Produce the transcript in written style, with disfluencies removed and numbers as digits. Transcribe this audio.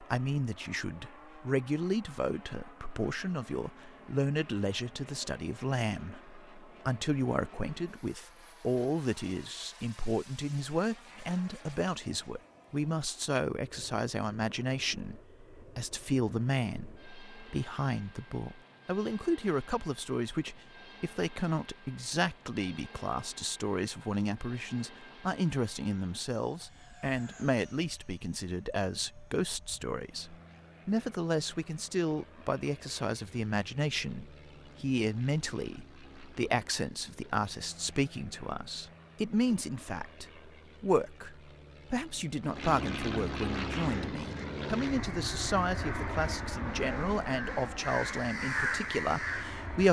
I mean that you should regularly devote a proportion of your learned leisure to the study of Lamb, until you are acquainted with all that is important in his work and about his work. We must so exercise our imagination as to feel the man behind the book. I will include here a couple of stories which, if they cannot exactly be classed as stories of warning apparitions, are interesting in themselves, and may at least be considered as ghost stories. Nevertheless, we can still, by the exercise of the imagination, hear mentally the accents of the artist speaking to us. It means, in fact, work. Perhaps you did not bargain for work when you joined me. Coming into the Society of the Classics in general, and of Charles Lamb in particular, we are